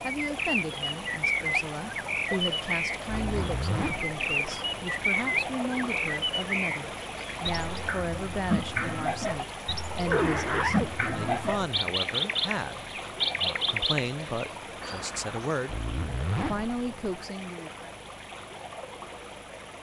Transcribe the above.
Have you offended him? Asked Ursula, who had cast kindly looks on her thin face, which perhaps reminded her of another, now forever banished from our sight, and his eyesight. Lady Fawn, however, had not complained, but just said a word. Finally coaxing